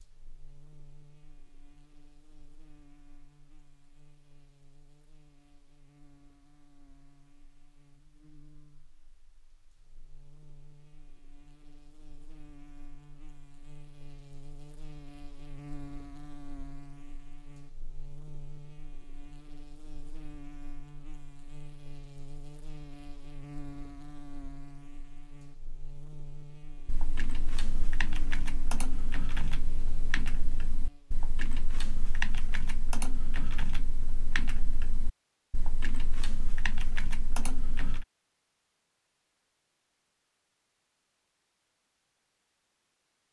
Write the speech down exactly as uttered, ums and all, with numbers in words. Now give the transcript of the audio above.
(no speech)